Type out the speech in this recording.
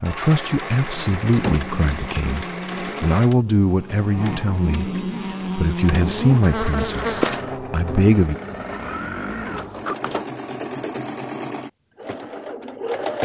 "I trust you absolutely," cried the King, "and I will do whatever you tell me. But if you have seen my Princess, I beg of you..."